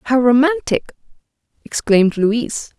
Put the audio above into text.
"How romantic!" exclaimed Louise.